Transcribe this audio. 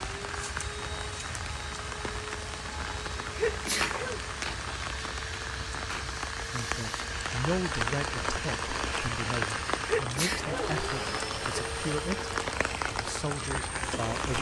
No direct attack can be made. The next effort to secure it, the soldiers are